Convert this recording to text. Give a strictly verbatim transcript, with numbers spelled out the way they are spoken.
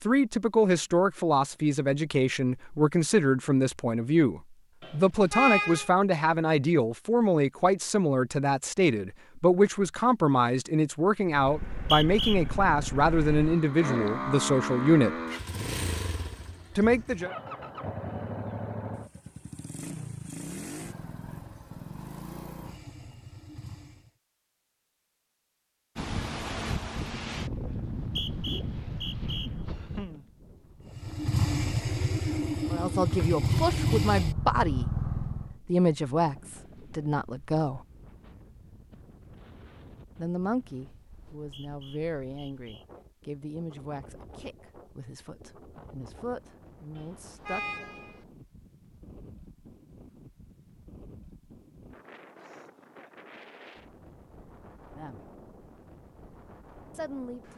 Three typical historic philosophies of education were considered from this point of view. The Platonic was found to have an ideal formally quite similar to that stated, but which was compromised in its working out by making a class rather than an individual the social unit. To make the ge- Else I'll give you a push with my body. The image of wax did not let go. Then the monkey, who was now very angry, gave the image of wax a kick with his foot, and his foot remained stuck. Now, suddenly